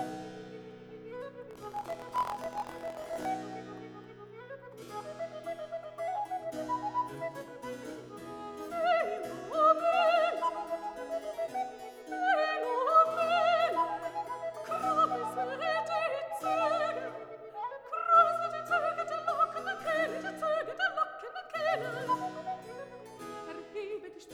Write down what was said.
(no speech)